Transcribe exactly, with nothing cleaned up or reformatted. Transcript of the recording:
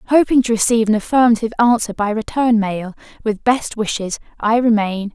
hoping to receive an affirmative answer by return mail. With best wishes, I remain,